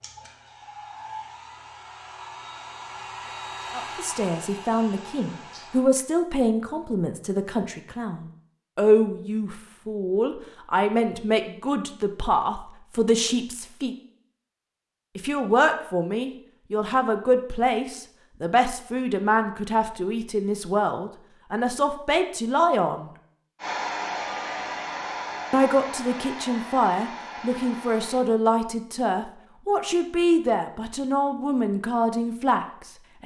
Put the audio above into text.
Up the stairs he found the king, who was still paying compliments to the country clown. "Oh, you fool! I meant make good the path for the sheep's feet. If you'll work for me, you'll have a good place, the best food a man could have to eat in this world, and a soft bed to lie on." When I got to the kitchen fire, looking for a sod of lighted turf, what should be there but an old woman carding flax,